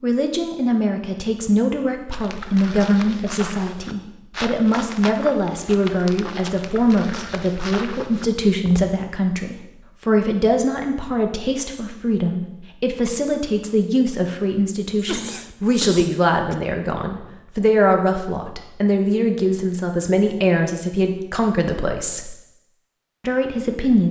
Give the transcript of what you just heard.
Religion in America takes no direct part in the government of society, but it must nevertheless be regarded as the foremost of the political institutions of that country. For if it does not impart a taste for freedom, it facilitates the use of free institutions. We shall be glad when they are gone, for they are a rough lot, and their leader gives himself as many airs as if he had conquered the place. Moderate his opinions